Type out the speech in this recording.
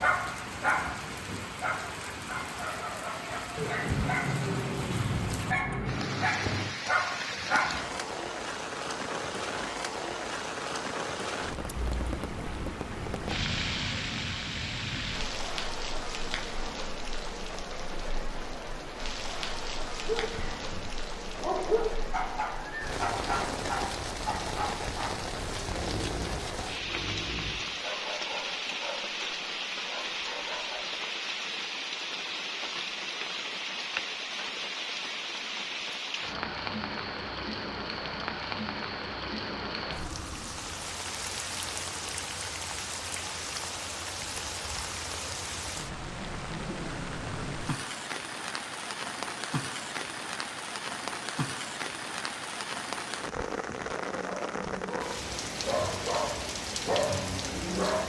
(no speech)